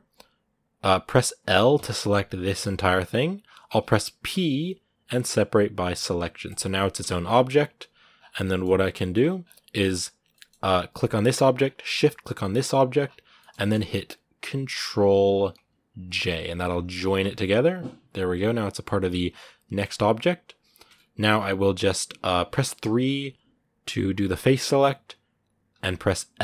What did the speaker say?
Press L to select this entire thing. I'll press P and separate by selection. So now it's its own object. And then what I can do is click on this object, shift click on this object, and then hit Control J, and that'll join it together. There we go. Now it's a part of the next object. Now I will just press 3 to do the face select and press